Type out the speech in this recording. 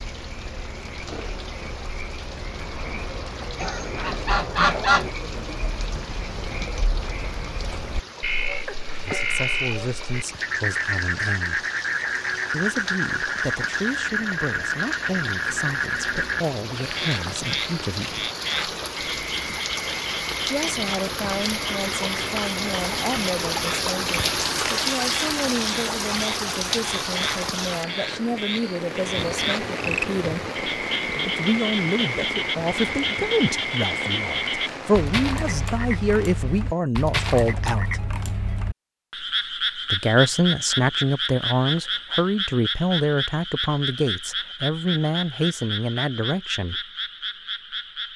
The successful resistance was at an end. It was agreed that the tree should embrace not only the Silence, but all the adherents of each of you. Jessa had a fine, handsome, strong hand and noble disposure, but she had so many invisible methods of discipline at her command that she never needed a visible spanker for freedom. But we all know better off if they don't, Ralph remarked, for we must die here if we are not hauled out. The garrison, snatching up their arms, hurried to repel their attack upon the gates, every man hastening in that direction.